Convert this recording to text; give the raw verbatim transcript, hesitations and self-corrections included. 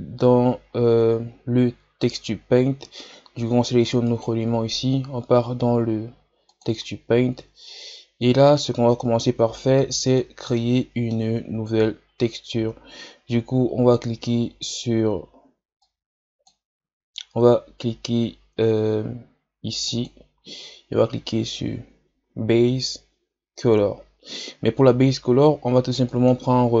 dans euh, le Texture Paint. Du coup on sélectionne notre élément ici, on part dans le Texture Paint et là ce qu'on va commencer par faire c'est créer une nouvelle texture. Du coup on va cliquer sur on va cliquer euh, ici et on va cliquer sur Base Color. Mais pour la Base Color on va tout simplement prendre